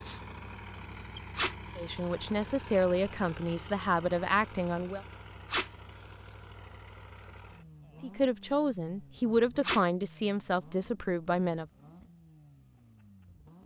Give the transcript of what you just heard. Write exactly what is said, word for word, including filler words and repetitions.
which necessarily accompanies the habit of acting on will. If he could have chosen, he would have declined to see himself disapproved by men of